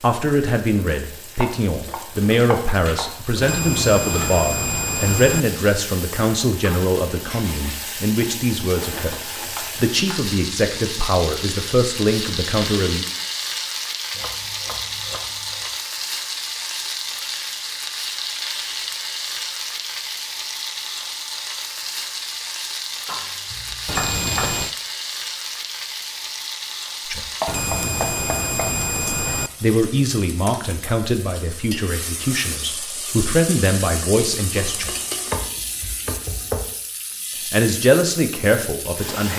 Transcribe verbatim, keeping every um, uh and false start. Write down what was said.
After it had been read, Pétion, the mayor of Paris, presented himself at the bar and read an address from the Council General of the Commune in which these words occur. The chief of the executive power is the first link of the counter-revolution. They were easily marked and counted by their future executioners, who threatened them by voice and gesture, and is jealously careful of its unhealthy